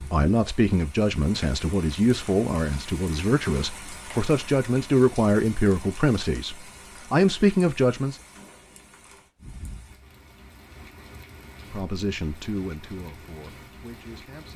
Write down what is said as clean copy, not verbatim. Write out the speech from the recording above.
I am not speaking of judgments as to what is useful or as to what is virtuous, for such judgments do require empirical premises. I am speaking of judgments. Proposition 2 and 204, which is absolutely